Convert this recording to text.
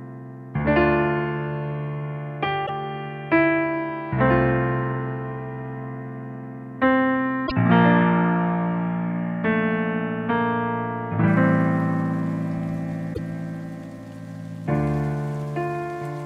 (no speech)